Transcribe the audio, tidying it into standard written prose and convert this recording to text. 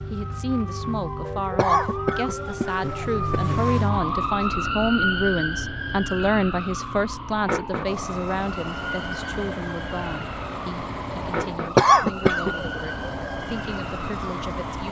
He had seen the smoke afar off, guessed the sad truth, and hurried on to find his home in ruins, and to learn by his first glance at the faces around him that his children were gone. He continued, lingering over the word, thinking of the privilege of its